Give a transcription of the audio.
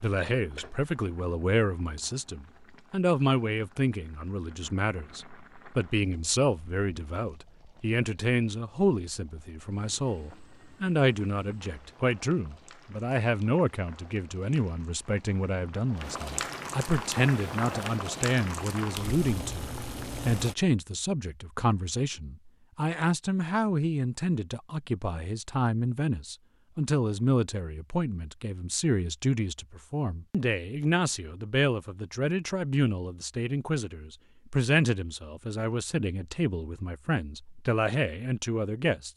De la Haye is perfectly well aware of my system and of my way of thinking on religious matters, but being himself very devout, he entertains a holy sympathy for my soul, and I do not object. Quite true, but I have no account to give to anyone respecting what I have done last night. I pretended not to understand what he was alluding to, and to change the subject of conversation, I asked him how he intended to occupy his time in Venice, until his military appointment gave him serious duties to perform. One day, Ignacio, the bailiff of the dreaded tribunal of the State Inquisitors, presented himself as I was sitting at table with my friends, De la Haye and 2 other guests.